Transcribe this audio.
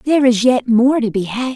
There is yet more to be had.